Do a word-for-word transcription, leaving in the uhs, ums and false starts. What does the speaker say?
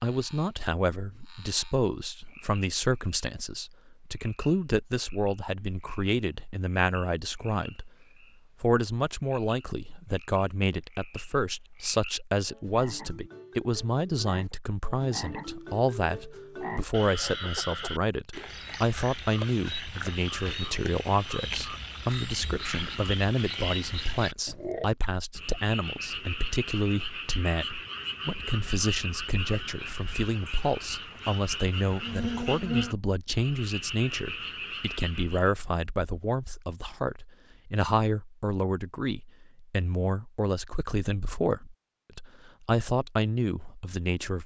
I was not, however, disposed, from these circumstances, to conclude that this world had been created in the manner I described; for it is much more likely that God made it at the first such as it was to be. It was my design to comprise in it all that, before I set myself to write it, I thought I knew of the nature of material objects. From the description of inanimate bodies and plants, I passed to animals, and particularly to man. What can physicians conjecture from feeling the pulse, unless they know that according as the blood changes its nature, it can be rarefied by the warmth of the heart in a higher or lower degree, and more or less quickly than before? I thought I knew of the nature of